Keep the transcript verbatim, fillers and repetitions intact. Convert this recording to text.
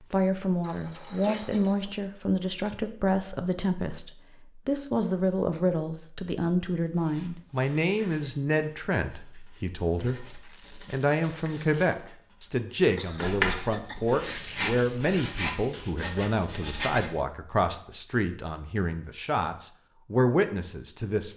Fire from water, warmth and moisture from the destructive breath of the tempest. This was the riddle of riddles to the untutored mind. My name is Ned Trent, he told her, and I am from Quebec. Just a jig on the little front porch, where many people who had run out to the sidewalk across the street on hearing the shots were witnesses to this